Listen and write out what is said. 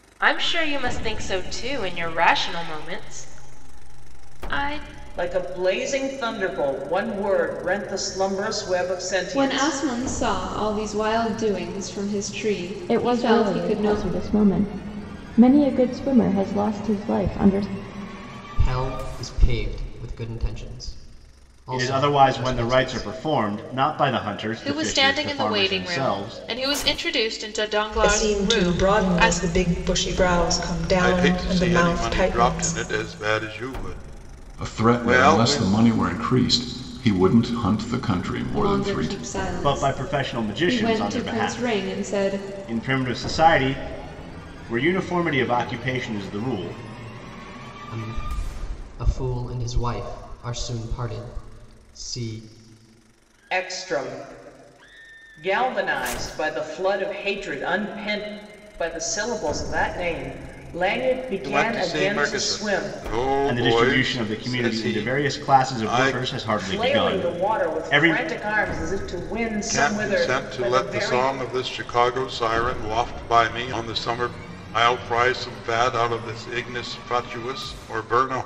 I'm sure you must think so too in your rational moments. Like a blazing thunderbolt, one word rent the slumberous web of sentience. When Asmund saw all these wild doings from his tree, it was felt he could know this moment. Many a good swimmer has lost his life under... Hell is paved with good intentions. Also, it is otherwise when the rites are performed, not by the hunters, who was standing in the waiting room, and who was introduced into Danglars' room to broaden as the big bushy brows come down and the mouth tightens. I'd hate to see any money dropped in it as bad as you would. A threat that unless the money were increased, he wouldn't hunt the country more than 3 times. But by professional magicians on their behalf. He went to Prince Ring and said, in primitive society, where uniformity of occupation is the rule. A fool and his wife are soon parted. See. Ekstrom. Galvanized by the flood of hatred unpent by the syllables of that name, Lanyard began again to swim. And the distribution of the community into various classes of workers has hardly begun. The water with frantic arms as if to win some whither. Can't consent to let the song of this Chicago siren waft by me on the summer. I'll fry some fat out of this ignis fatuus, or burn a